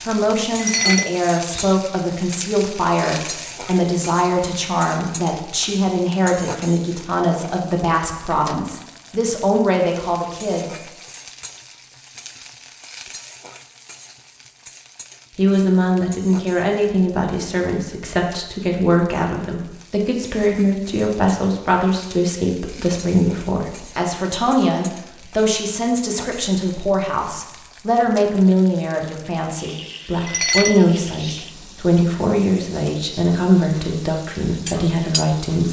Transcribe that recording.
Her motions and air spoke of the concealed fire and the desire to charm that she had inherited from the gitanas of the Basque province. This hombre they call the Kid, he was a man that didn't care anything about his servants except to get work out of them. The Good Spirit moved 3 of Basil's brothers to escape the spring before. As for Tonia, though she sends description to the poorhouse, let her make a millionaire of your fancy. Black, ordinary size, 24 years of age, and a convert to the doctrine that he had a right to himself.